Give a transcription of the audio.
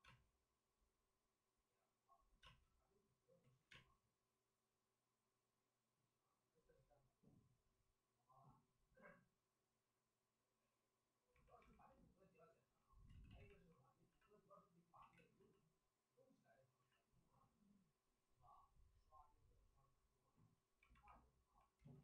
(no speech)